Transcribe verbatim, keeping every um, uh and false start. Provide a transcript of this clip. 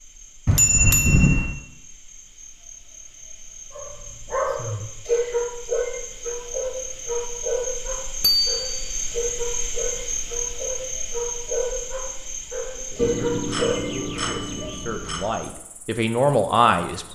Certain light. If a normal eye is